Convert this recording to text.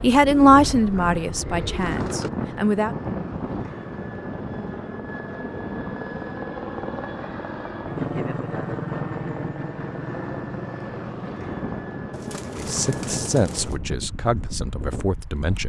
He had enlightened Marius by chance, and without... Sixth sense, which is cognizant of a fourth dimension.